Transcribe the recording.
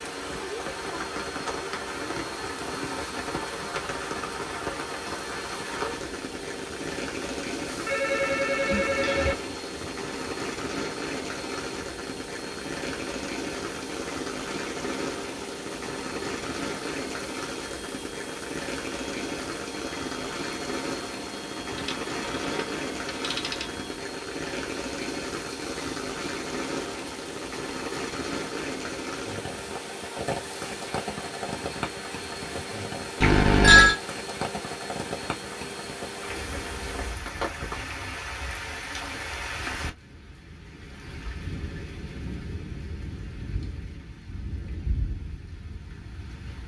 (no speech)